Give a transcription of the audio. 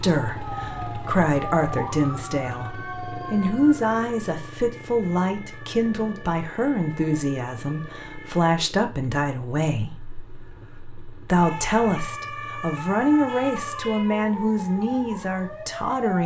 cried Arthur Dimmesdale, in whose eyes a fitful light, kindled by her enthusiasm, flashed up and died away. "Thou tellest of running a race to a man whose knees are tottering